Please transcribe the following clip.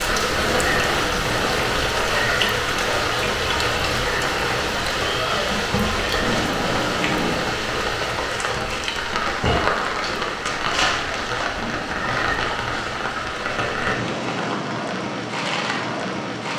(no speech)